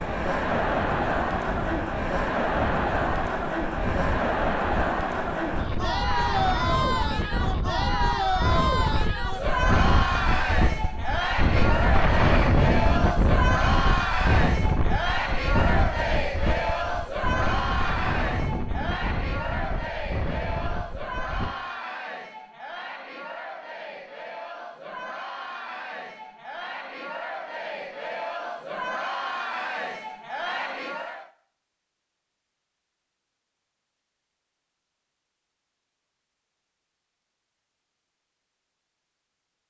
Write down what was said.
(no speech)